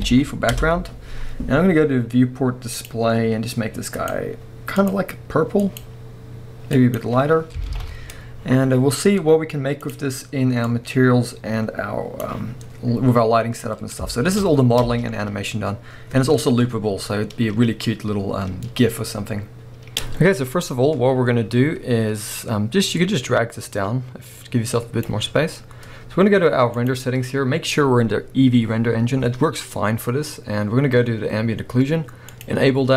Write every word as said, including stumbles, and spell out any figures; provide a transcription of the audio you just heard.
G for background. And I'm gonna go to viewport display and just make this guy kind of like purple, maybe a bit lighter. And uh, we'll see what we can make with this in our materials and our um, with our lighting setup and stuff. So this is all the modeling and animation done, and it's also loopable, so it'd be a really cute little um, GIF or something. Okay, so first of all, what we're gonna do is um, just you could just drag this down, if, give yourself a bit more space. So we're gonna go to our render settings here. Make sure we're in the Eevee render engine. It works fine for this, and we're gonna go to the ambient occlusion, enable that.